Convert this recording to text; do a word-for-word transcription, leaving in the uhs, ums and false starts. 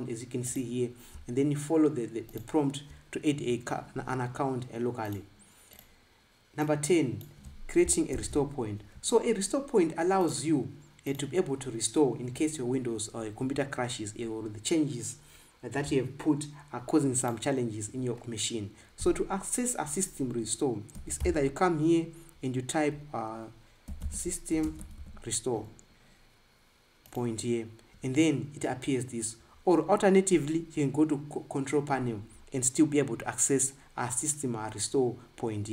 as you can see here, and then you follow the, the, the prompt to add a an account uh, locally. Number ten, creating a restore point. So a restore point allows you uh, to be able to restore in case your Windows or your computer crashes, or the changes uh, that you have put are causing some challenges in your machine. So to access a system restore, it's either you come here and you type uh, system restore point here, and then it appears this. Or alternatively, you can go to control panel and still be able to access a system uh, restore point here.